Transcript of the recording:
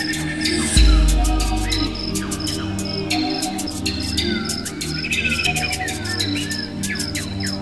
(no speech)